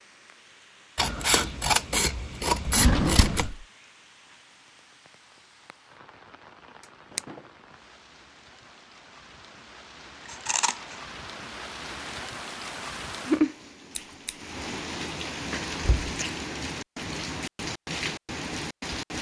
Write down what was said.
(no speech)